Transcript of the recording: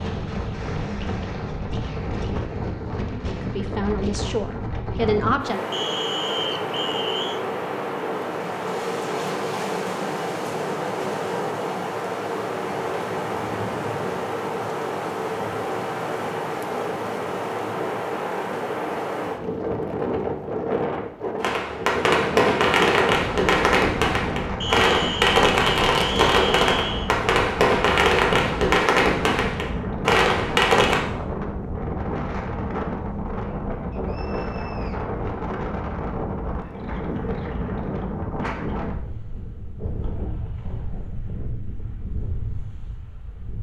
Could be found on this shore. Hidden object.